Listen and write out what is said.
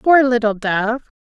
Poor little dove.